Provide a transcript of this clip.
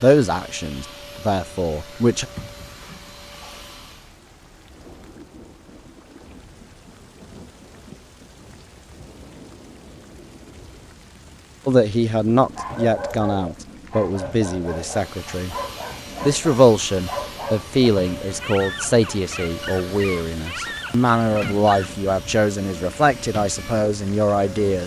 those actions, therefore, which that he had not yet gone out, but was busy with his secretary. This revulsion of feeling is called satiety or weariness. The manner of life you have chosen is reflected, I suppose, in your ideas.